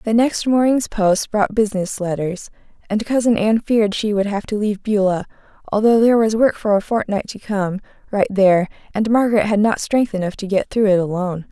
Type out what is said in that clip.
The next morning's post brought business letters, and Cousin Anne feared she would have to leave Beulah, although there was work for a fortnight to come, right there, and Margaret had not strength enough to get through it alone.